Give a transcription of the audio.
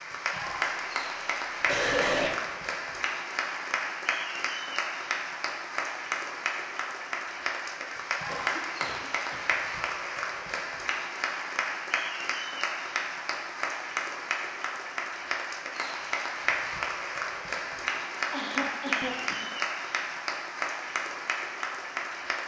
(no speech)